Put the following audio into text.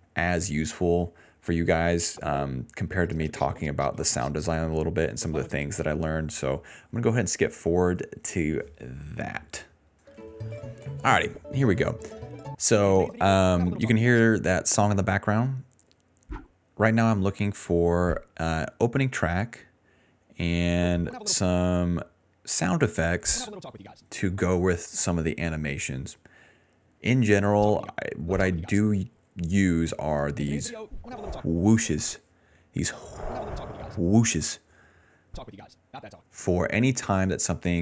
as useful for you guys compared to me talking about the sound design a little bit and some of the things that I learned. So I'm gonna go ahead and skip forward to that. Alrighty, here we go. So you can hear that song in the background. Right now I'm looking for opening track and some sound effects to go with some of the animations. In general, what I do use are these whooshes. These whooshes. For any time that something